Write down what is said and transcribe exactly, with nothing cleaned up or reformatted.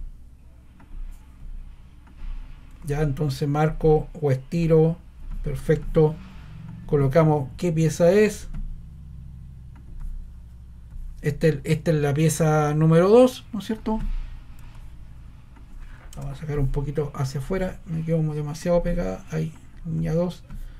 Ya, entonces marco o estiro, perfecto, colocamos qué pieza es. Este, esta es la pieza número dos, ¿no es cierto? Vamos a sacar un poquito hacia afuera, me quedo demasiado pegada ahí, línea dos,